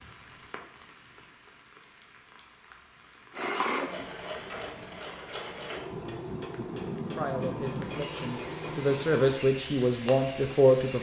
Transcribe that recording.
Trial of his affliction to the service which he was wont before to perform.